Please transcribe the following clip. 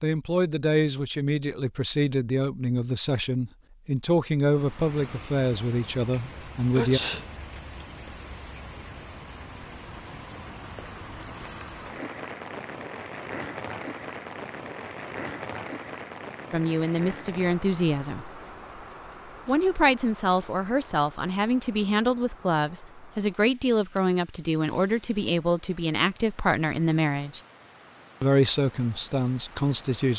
They employed the days which immediately preceded the opening of the session in talking over public affairs with each other and with from you in the midst of your enthusiasm. One who prides himself or herself on having to be handled with gloves has a great deal of growing up to do in order to be able to be an active partner in the marriage. The very circumstance constitutes